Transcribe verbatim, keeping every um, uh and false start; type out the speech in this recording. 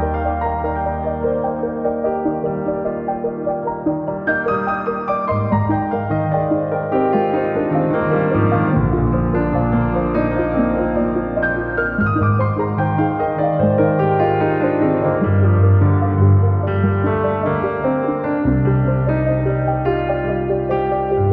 (no speech)